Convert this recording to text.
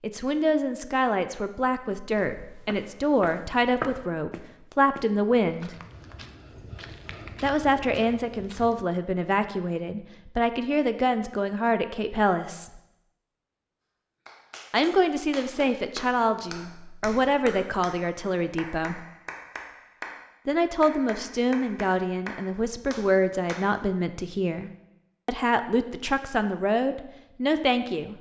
Its windows and skylights were black with dirt, and its door, tied up with rope, flapped in the wind. That was after Anzac and Suvla had been evacuated, but I could hear the guns going hard at Cape Helles. I am going to see them safe at Chadalju, or whatever they call the artillery depot. Then I told them of Stumm and Gaudian and the whispered words I had not been meant to hear. Red Hat loot the trucks on the road? No thank you.